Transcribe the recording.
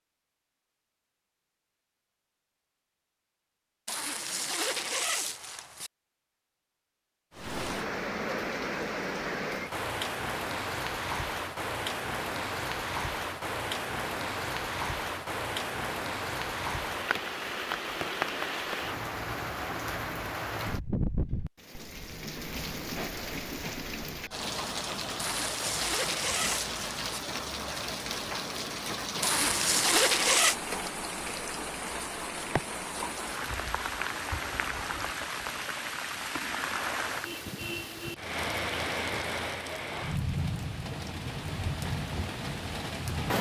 (no speech)